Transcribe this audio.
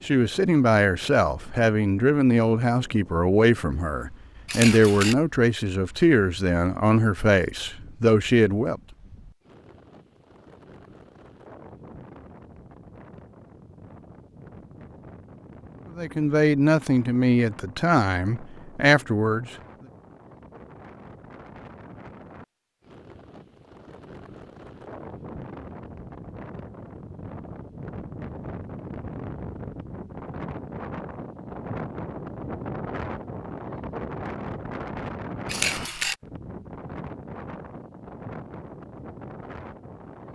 She was sitting by herself, having driven the old housekeeper away from her, and there were no traces of tears then on her face, though she had wept. They conveyed nothing to me at the time. Afterwards,